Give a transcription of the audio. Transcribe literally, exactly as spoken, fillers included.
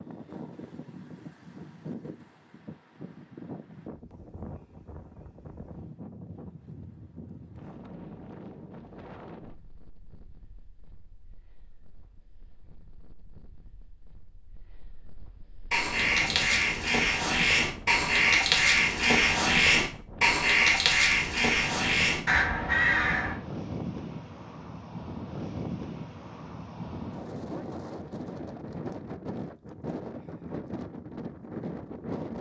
(no speech)